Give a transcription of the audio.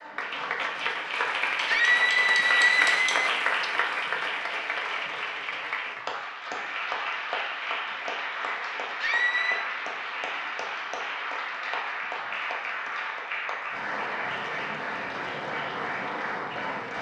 (no speech)